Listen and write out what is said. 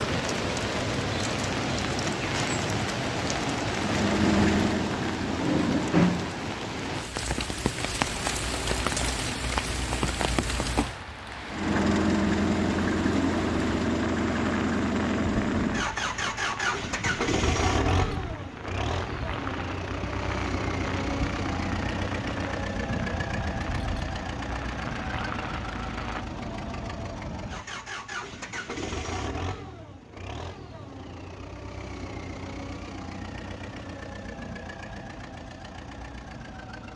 (no speech)